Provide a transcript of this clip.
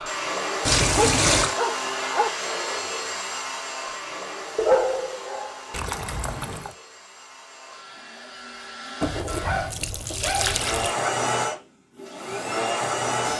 (no speech)